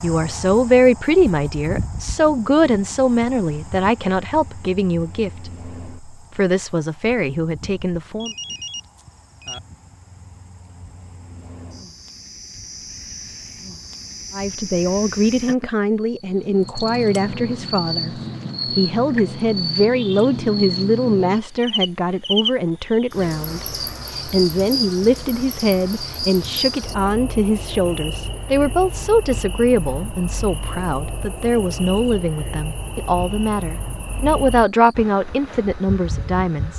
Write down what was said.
You are so very pretty, my dear, so good and so mannerly that I cannot help giving you a gift. For this was a fairy who had taken the form. They all greeted him kindly and inquired after his father. He held his head very low till his little master had got it over and turned it round. And then he lifted his head and shook it on to his shoulders. They were both so disagreeable and so proud that there was no living with them. All the matter, not without dropping out infinite numbers of diamonds.